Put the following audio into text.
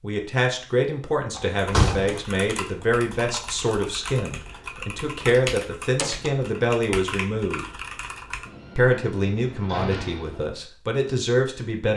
We attached great importance to having the bags made with the very best sort of skin, and took care that the thin skin of the belly was removed. Comparatively new commodity with us, but it deserves to be better